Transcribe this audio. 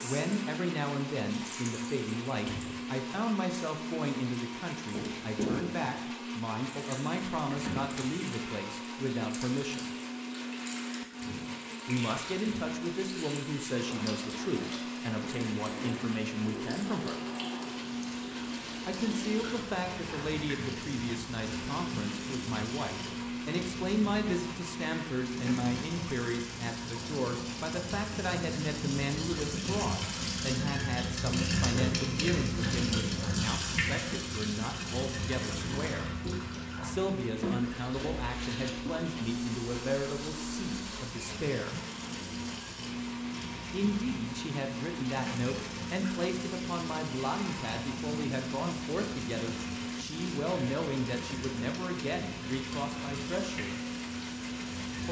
when, every now and then, in the fading light, I found myself going into the country, I turned back, mindful of my promise not to leave the place without permission. We must get in touch with this woman who says she knows the truth and obtain what information we can from her. I concealed the fact that the lady of the previous night's conference was my wife, and explained my visit to Stamford and my inquiries at the door by the fact that I had met the man who lived abroad, and had had some financial dealings with him which I now suspected were not altogether square. Sylvia's unaccountable action had plunged me into a veritable sea of despair. Indeed, she had written that note, and placed it upon my blotting-pad before we had gone forth together, she well knowing that she would never again recross my threshold.